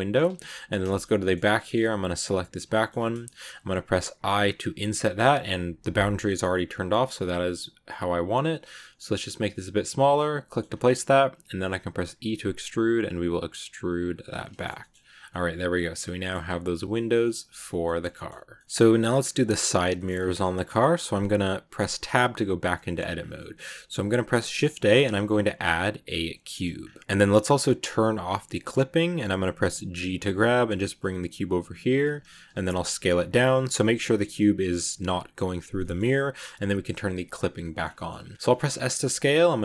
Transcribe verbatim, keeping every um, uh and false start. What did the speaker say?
window. And then let's go to the back here. I'm going to select this back one. I'm going to press I to inset that, and the boundary is already turned off, so that is how I want it. So let's just make this a bit smaller, click to place that, and then I can press E to extrude, and we will extrude that back. All right, there we go. So we now have those windows for the car. So now let's do the side mirrors on the car. So I'm gonna press tab to go back into edit mode. So I'm gonna press shift A and I'm going to add a cube. And then let's also turn off the clipping, and I'm gonna press G to grab and just bring the cube over here, and then I'll scale it down. So make sure the cube is not going through the mirror, and then we can turn the clipping back on. So I'll press S to scale. I'm